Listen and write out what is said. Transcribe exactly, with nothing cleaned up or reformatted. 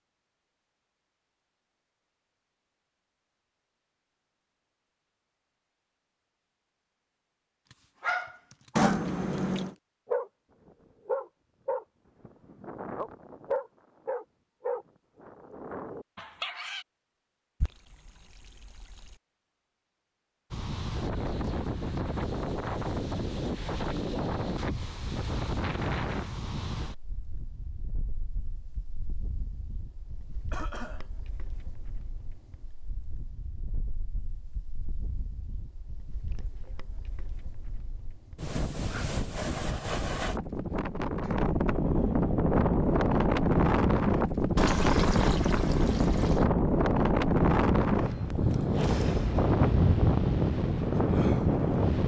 (no speech)